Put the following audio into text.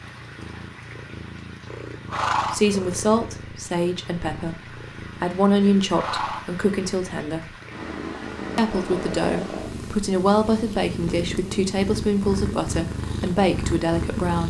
Season with salt, sage and pepper. Add 1 onion chopped and cook until tender. Apples with the dough. Put in a well-buttered baking dish with 2 tablespoonfuls of butter and bake to a delicate brown.